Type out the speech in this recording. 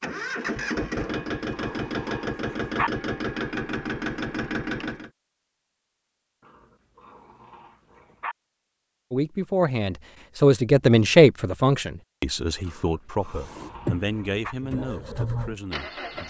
A week beforehand, so as to get them in shape for the function. As he thought proper, and then gave him a note to the prisoner.